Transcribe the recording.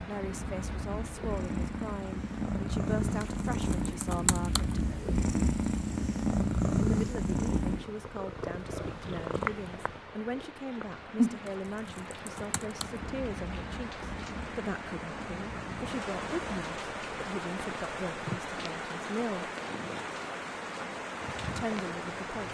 Mary's face was all swollen with crying, and she burst out afresh when she saw Margaret. In the middle of the evening she was called down to speak to Mary Higgins, and when she came back Mr. Hale imagined that he saw traces of tears on her cheeks, but that couldn't be, for she brought good news that Higgins had got work at Mr. Thornton's mill. Tenderly with the pulse